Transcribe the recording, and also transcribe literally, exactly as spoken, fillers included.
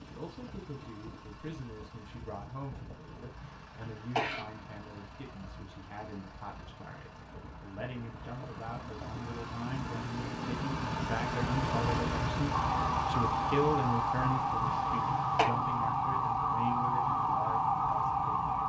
She also took a few of her prisoners whom she brought home to Philip, and a new fine family of kittens which he had in the cottage garden, letting them jump about for some little time, then taking back her insult of affection, she would kill and return it from the street, jumping after it and playing with it in the yard because it did not